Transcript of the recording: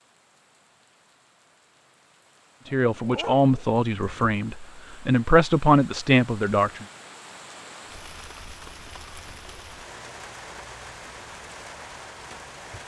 material from which all mythologies were framed, and impressed upon it the stamp of their doctrine.